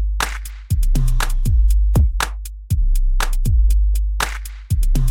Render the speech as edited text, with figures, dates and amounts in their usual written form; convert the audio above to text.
(no speech)